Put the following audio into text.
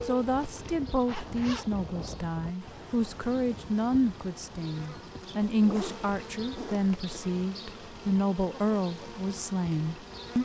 So thus did both these nobles die, whose courage none could stain. An English archer then perceived the noble Earl was slain.